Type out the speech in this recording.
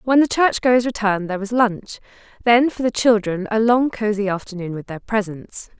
When the churchgoers returned, there was lunch. Then, for the children, a long, cosy afternoon with their presents.